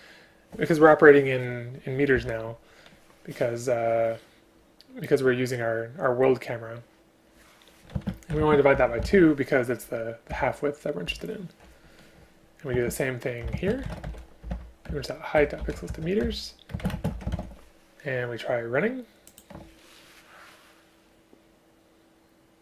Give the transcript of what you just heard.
because we're operating in meters now, because we're using our world camera. And we want to divide that by 2 because it's the half width that we're interested in. And we do the same thing here. We just set height.pixels to meters. And we try running.